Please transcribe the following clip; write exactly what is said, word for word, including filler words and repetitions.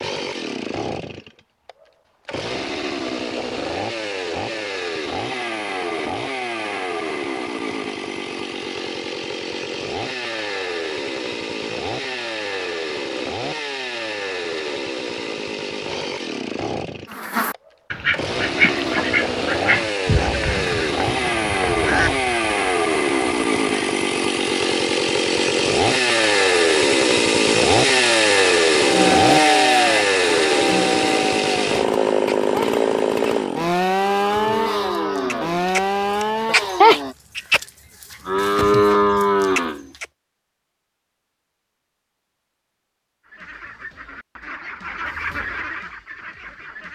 (no speech)